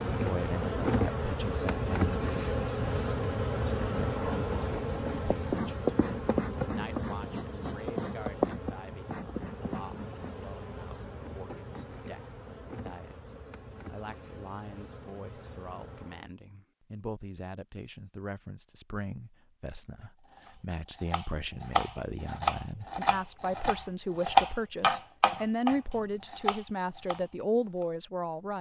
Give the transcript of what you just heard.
Wait, I never forgot what you said. Any suggestions for us? Something that we could venture to. Night watchman, graveyard at 5 a.m., loft, blowing out, organs, death, diet. I lack the lion's voice for all commanding. In both these adaptations, the reference to spring, Vesna, matched the impression made by the young lad. Asked by persons who wished to purchase, and then reported to his master that the old boys were all right.